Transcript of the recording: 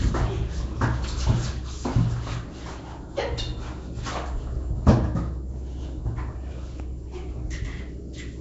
(no speech)